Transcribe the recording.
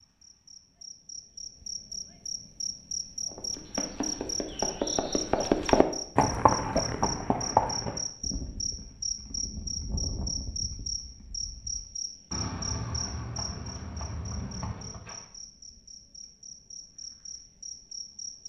(no speech)